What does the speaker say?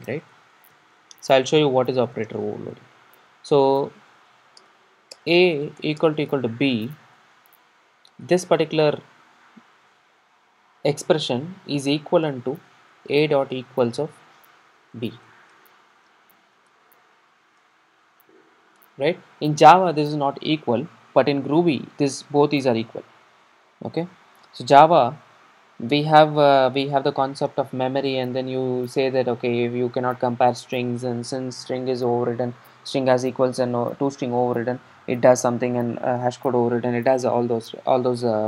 right? So I'll show you what is operator overloading. So A equal to B, this particular expression is equivalent to A dot equals of B, right? In Java this is not equal, but in Groovy this both these are equal. Okay, so Java we have the concept of memory, and then you say that okay, you cannot compare strings, and since string is overridden, string has equals and toString overridden, it does something, and hash code overridden, it does all those